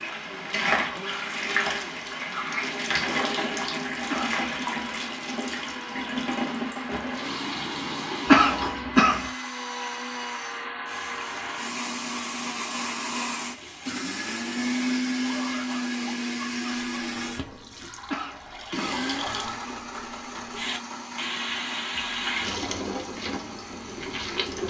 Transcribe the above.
(no speech)